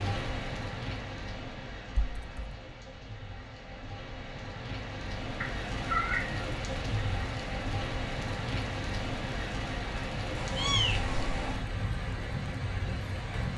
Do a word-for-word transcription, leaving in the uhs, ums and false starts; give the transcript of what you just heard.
(no speech)